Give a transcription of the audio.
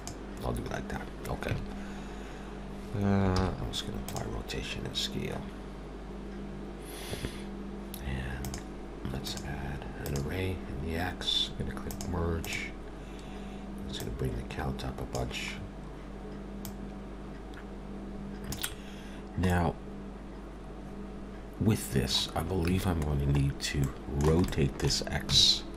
I'll do it like that. Okay. I was going to apply rotation and scale. And let's add an array in the X. I'm going to click merge. It's going to bring the count up a bunch. Now, with this, I believe I'm going to need to rotate this X